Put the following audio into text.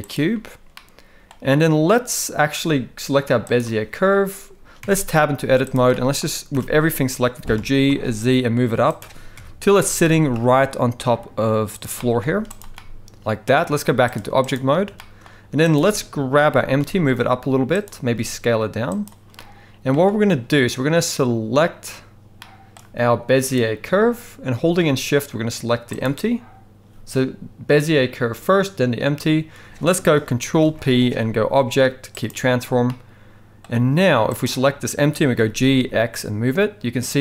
cube. And then let's actually select our Bezier curve. Let's tab into edit mode and let's just, with everything selected, go G, Z and move it up till it's sitting right on top of the floor here. Like that. Let's go back into object mode. And then let's grab our empty, move it up a little bit, maybe scale it down. And what we're going to do is we're going to select our Bezier curve, and holding in shift, we're going to select the empty. So Bezier curve first, then the empty. And let's go Control P and go object, keep transform. And now if we select this empty and we go G, X and move it, you can see